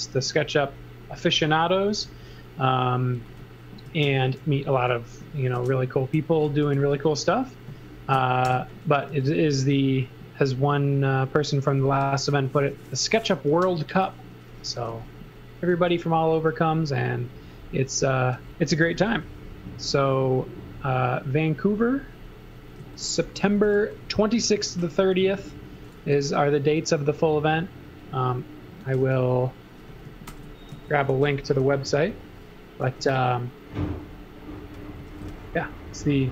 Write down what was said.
the SketchUp aficionados, and meet a lot of really cool people doing really cool stuff. But it is as one person from the last event put it, the SketchUp World Cup. So everybody from all over comes, and it's a great time. So Vancouver, September 26th to the 30th are the dates of the full event. I will grab a link to the website, but yeah, it's the